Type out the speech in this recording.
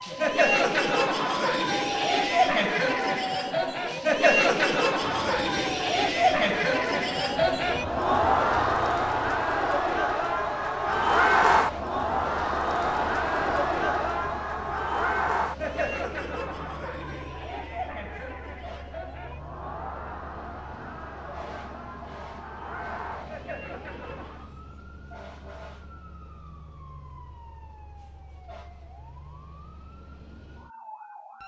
(no speech)